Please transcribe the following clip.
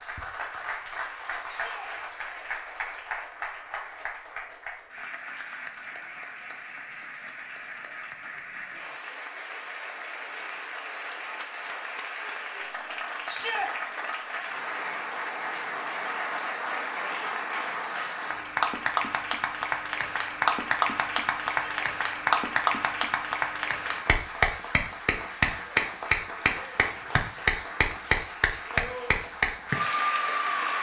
(no speech)